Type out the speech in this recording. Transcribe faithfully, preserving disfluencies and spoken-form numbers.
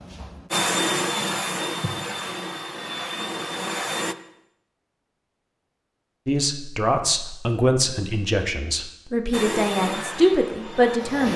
Draughts, unguents, and injections. Repeated Diane, stupidly but determined.